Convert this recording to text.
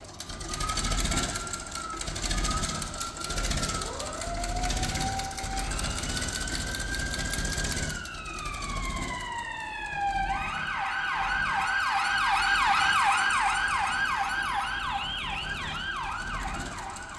(no speech)